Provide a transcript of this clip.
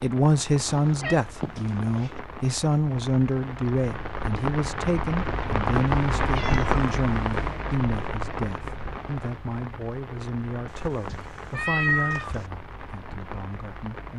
It was his son's death, you know. His son was under duress, and he was taken, and then in escaping from Germany, he met his death. And that my boy was in the artillery, a fine young fellow, Captain Baumgarten.